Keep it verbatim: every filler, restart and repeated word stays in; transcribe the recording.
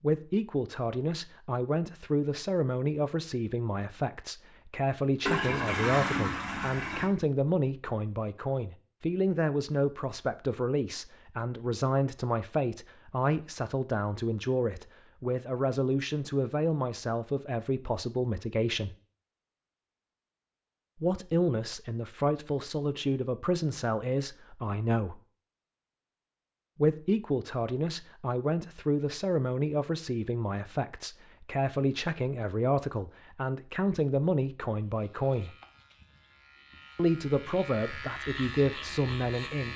With equal tardiness, I went through the ceremony of receiving my effects, carefully checking every article, and counting the money coin by coin. Feeling there was no prospect of release, and resigned to my fate, I settled down to endure it, with a resolution to avail myself of every possible mitigation. What illness in the frightful solitude of a prison cell is, I know. With equal tardiness, I went through the ceremony of receiving my effects, carefully checking every article, and counting the money coin by coin. Lead to the proverb that if you give some men an inch,